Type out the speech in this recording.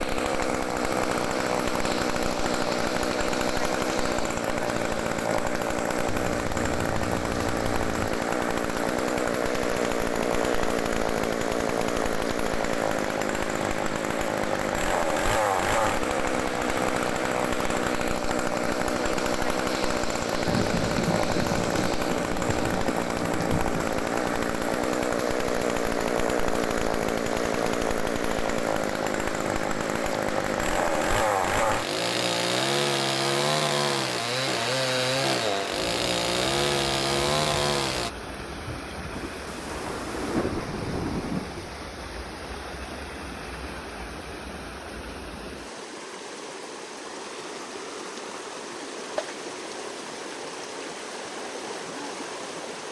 (no speech)